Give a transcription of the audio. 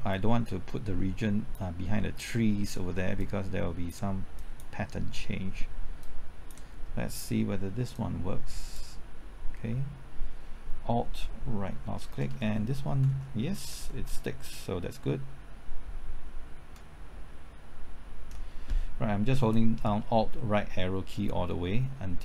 I don't want to put the region behind the trees over there because there will be some pattern change. Let's see whether this one works. Okay, Alt right mouse click, and this one, yes, it sticks, so that's good. Right, I'm just holding down Alt right arrow key all the way until